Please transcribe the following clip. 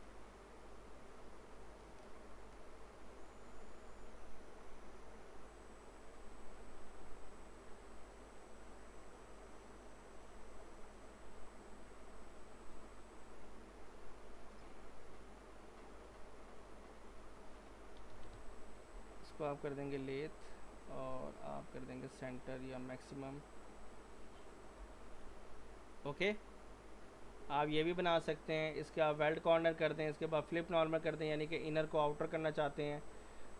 इसको आप कर देंगे लेथ और आप कर देंगे सेंटर या मैक्सिमम। ओके, आप ये भी बना सकते हैं। इसके आप वेल्ड कॉर्नर कर दें, इसके बाद फ्लिप नॉर्मल कर दें, यानी कि इनर को आउटर करना चाहते हैं